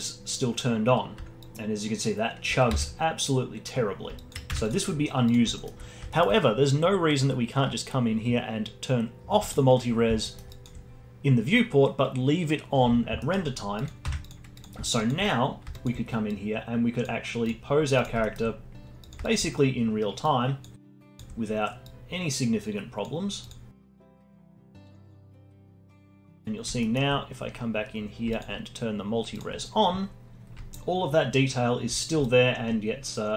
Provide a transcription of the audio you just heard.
still turned on. And as you can see, that chugs absolutely terribly. So this would be unusable. However, there's no reason that we can't just come in here and turn off the multi-res in the viewport, but leave it on at render time. So now we could come in here and we could actually pose our character basically in real time without any significant problems. And you'll see now, if I come back in here and turn the multi-res on, all of that detail is still there, and yet